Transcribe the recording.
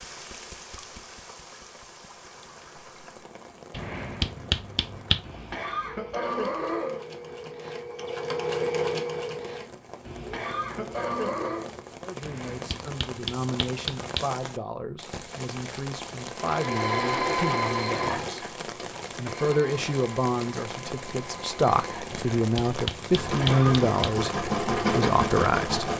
Charging rates under the denomination of $5 was increased from $5 million to $10 million, and a further issue of bonds or certificates of stock to the amount of $50 million was authorized.